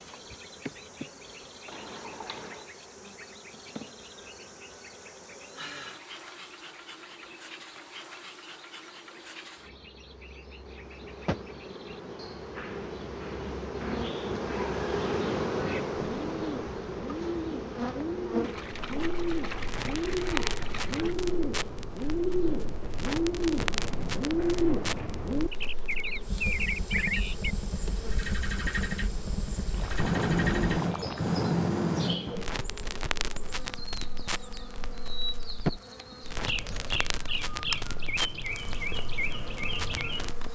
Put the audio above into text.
(no speech)